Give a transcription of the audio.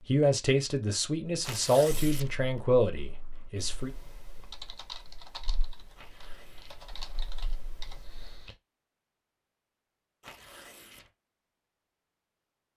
He who has tasted the sweetness of solitude and tranquility is free.